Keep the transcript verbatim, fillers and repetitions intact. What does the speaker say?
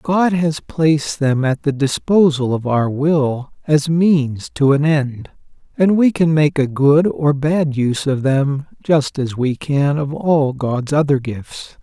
God has placed them at the disposal of our will as means to an end, and we can make a good or bad use of them just as we can of all God's other gifts.